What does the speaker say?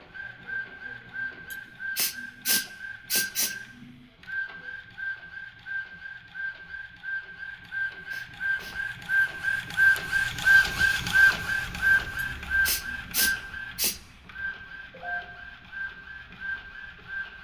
(no speech)